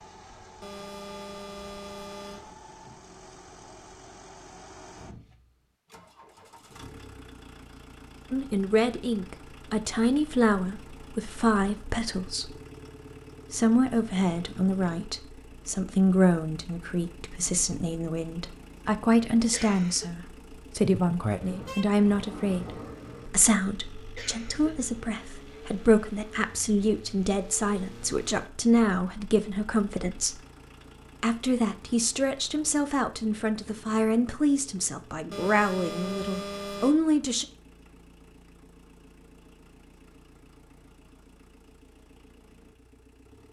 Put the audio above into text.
In red ink, a tiny flower with 5 petals. Somewhere overhead on the right, something groaned and creaked persistently in the wind. "I quite understand, sir," said Yvonne quietly, "and I am not afraid." A sound, gentle as a breath, had broken the absolute and dead silence which up to now had given her confidence. After that, he stretched himself out in front of the fire and pleased himself by growling a little, only to